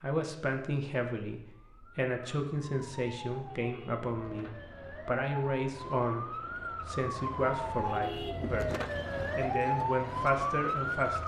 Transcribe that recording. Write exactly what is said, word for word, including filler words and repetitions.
I was panting heavily, and a choking sensation came upon me, but I raced on, since it was for life first, and then went faster and faster.